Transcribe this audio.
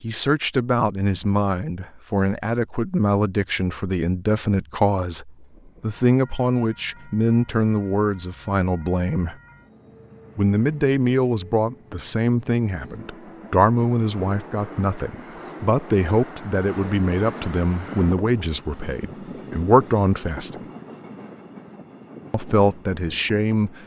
He searched about in his mind for an adequate malediction for the indefinite cause, the thing upon which men turn the words of final blame. When the midday meal was brought, the same thing happened. Dharmu and his wife got nothing, but they hoped that it would be made up to them when the wages were paid, and worked on fasting. He felt that his shame